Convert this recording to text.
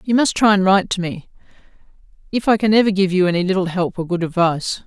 You must try and write to me, if I can ever give you any little help or good advice.